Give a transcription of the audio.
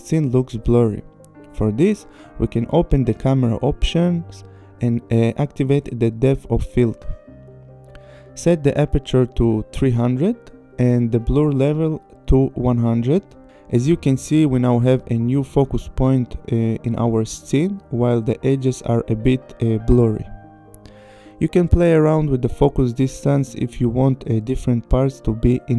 scene looks blurry. For this, we can open the camera options and activate the depth of field. Set the aperture to 300 and the blur level to 100. As you can see, we now have a new focus point in our scene, while the edges are a bit blurry. You can play around with the focus distance if you want different parts to be in